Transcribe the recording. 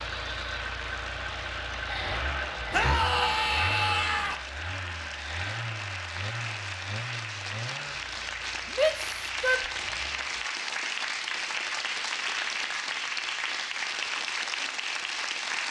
(no speech)